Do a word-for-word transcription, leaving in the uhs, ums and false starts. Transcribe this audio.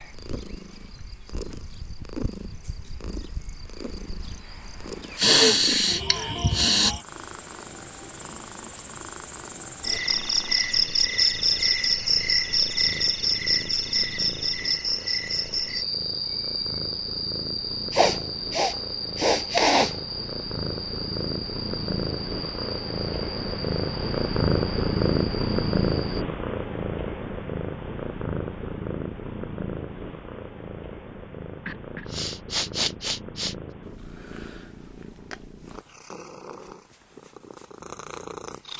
(no speech)